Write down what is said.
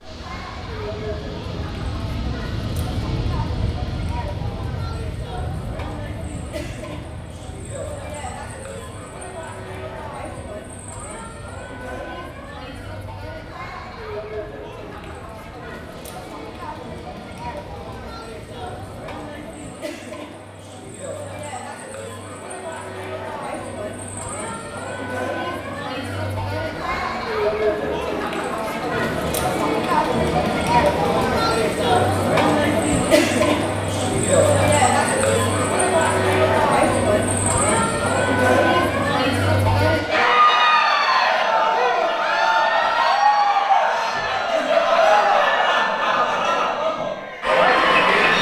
(no speech)